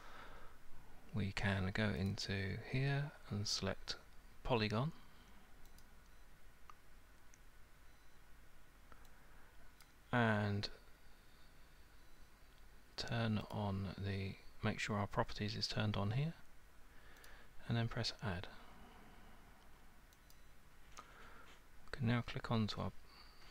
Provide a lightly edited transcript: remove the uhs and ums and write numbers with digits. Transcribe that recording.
we can go into here and select polygon, and turn on make sure our properties is turned on here, and then press add. We can now click onto our